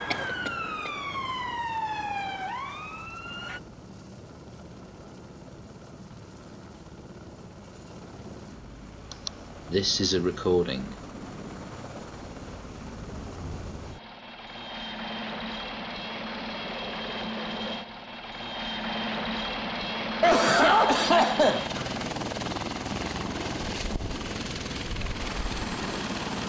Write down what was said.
This is a recording.